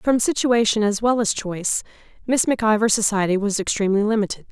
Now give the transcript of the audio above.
From situation as well as choice, Miss McIver's society was extremely limited.